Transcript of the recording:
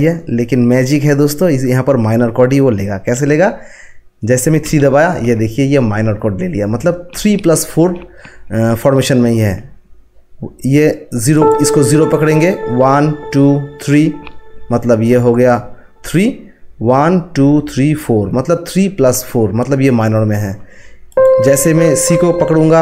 लेकिन मैजिक है दोस्तों, इस यहाँ पर माइनर कॉर्ड ही वो लेगा। कैसे लेगा? जैसे मैं 3 दबाया, ये देखिए ये माइनर कॉर्ड ले लिया, मतलब 3+4 फॉर्मेशन में ही है। ये 0, इसको 0 पकड़ेंगे, 1 2 3, मतलब ये हो गया 3, 1 2 3 4, मतलब 3+4, मतलब ये माइनर में है। जैसे मैं सी को पकड़ूंगा